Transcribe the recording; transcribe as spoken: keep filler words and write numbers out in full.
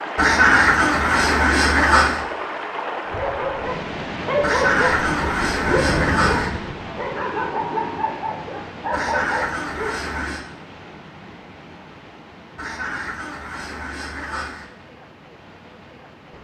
(no speech)